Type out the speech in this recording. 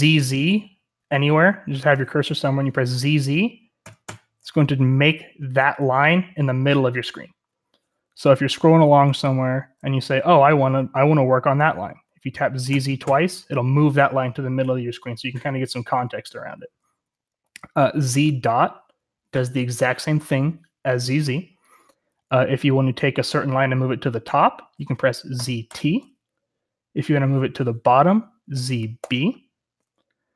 ZZ anywhere. You just have your cursor somewhere and you press ZZ. It's going to make that line in the middle of your screen. So if you're scrolling along somewhere and you say, oh, I want to work on that line. If you tap ZZ twice, it'll move that line to the middle of your screen so you can kind of get some context around it. Z dot does the exact same thing as ZZ. If you want to take a certain line and move it to the top, you can press ZT. If you want to move it to the bottom, ZB.